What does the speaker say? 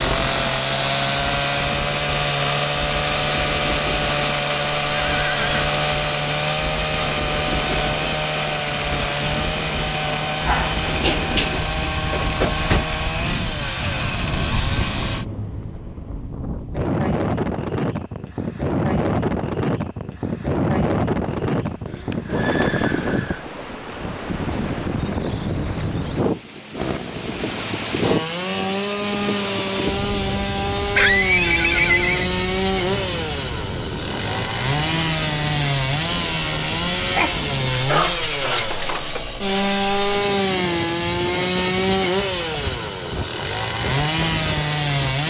(no speech)